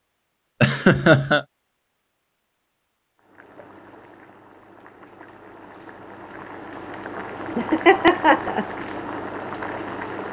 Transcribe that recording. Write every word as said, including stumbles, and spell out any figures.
(no speech)